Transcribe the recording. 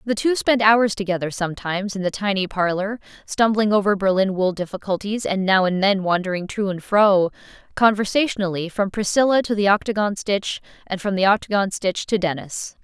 The two spend hours together sometimes in the tiny parlor, stumbling over Berlin wool difficulties and now and then wandering to and fro, conversationally, from Priscilla to the octagon stitch and from the octagon stitch to Dennis.